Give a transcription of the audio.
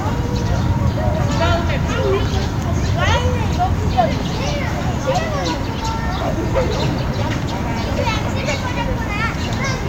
(no speech)